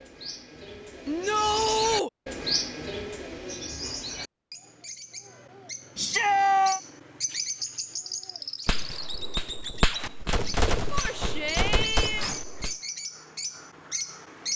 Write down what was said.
No! Shit! For shame!